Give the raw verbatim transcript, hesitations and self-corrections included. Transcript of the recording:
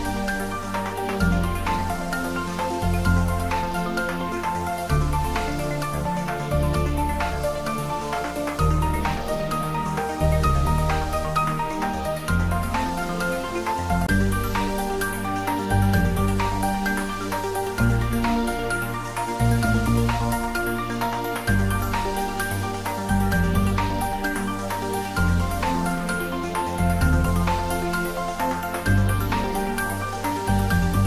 (no speech)